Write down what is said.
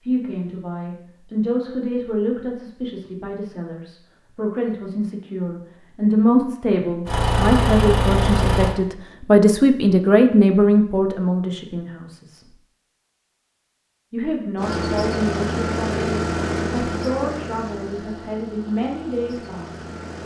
Few came to buy, and those who did were looked at suspiciously by the sellers, for credit was insecure, and the most stable might have their fortunes affected by the sweep in the great neighboring port among the shipping houses. You have not told me what your trouble is, but your trouble will have had it many days past.